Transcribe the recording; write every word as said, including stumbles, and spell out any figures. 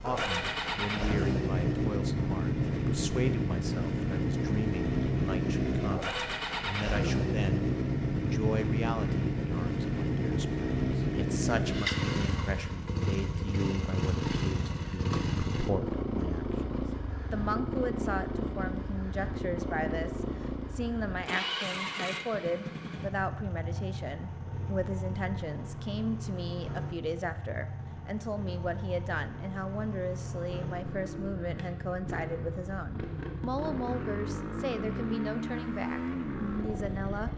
Often, when wearied by a toilsome march, I persuaded myself that I was dreaming when the night should come, and that I should then enjoy reality in the arms of my dearest friends. Yet such must be the impression conveyed to you by what appears to be the purport of my actions. The monk who had sought to form conjectures by this, seeing that my actions I reported without premeditation, with his intentions, came to me a few days after, and told me what he had done, and how wondrously my first movement had coincided with his own. Mola Mulgars say there can be no turning back, Lizanella.